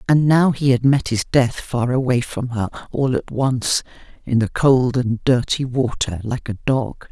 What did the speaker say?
And now he had met his death far away from her, all at once, in the cold and dirty water, like a dog.